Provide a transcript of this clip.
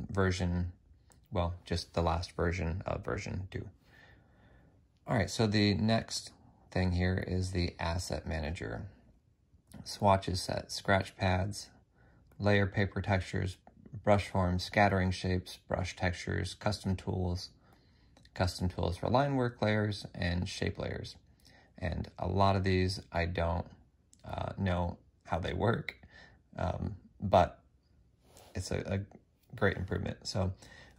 version, well, just the last version of version 2. All right, so the next thing here is the Asset Manager. Swatches set, scratch pads, layer paper textures, brush forms, scattering shapes, brush textures, custom tools for line work layers, and shape layers. And a lot of these I don't know how they work, but it's a great improvement. So